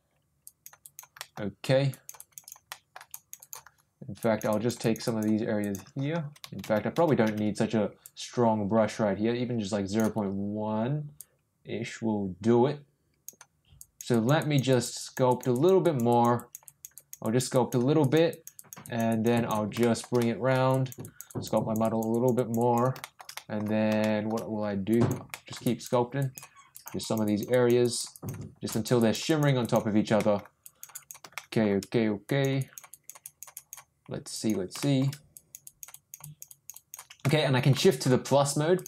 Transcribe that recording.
Okay. In fact, I'll just take some of these areas here. In fact, I probably don't need such a strong brush right here. Even just like 0.1-ish will do it. So let me just sculpt a little bit more. I'll just sculpt a little bit, and then I'll just bring it round, sculpt my model a little bit more, and then what will I do? Just keep sculpting. Just some of these areas, just until they're shimmering on top of each other. Okay, okay, okay. Let's see, let's see. Okay, and I can shift to the plus mode.